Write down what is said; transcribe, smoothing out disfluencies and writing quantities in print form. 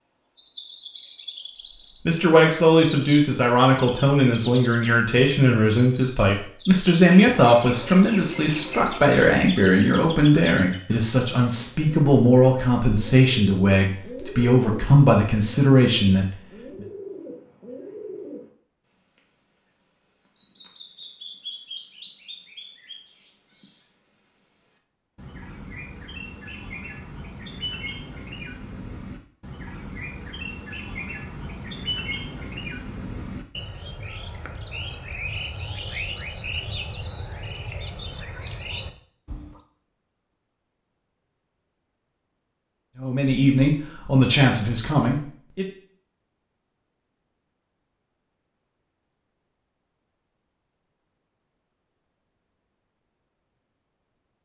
Mr. Wag slowly subdues his ironical tone and his lingering irritation and resumes his pipe. Mr. Zamyatov was tremendously struck by your anger and your open daring. It is such unspeakable moral compensation to Wag to be overcome by the consideration that... many evening, on the chance of his coming.